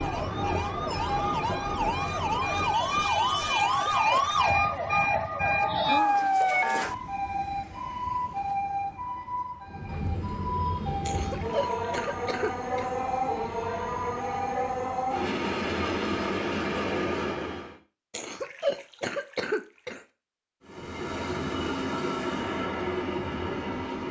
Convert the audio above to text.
(no speech)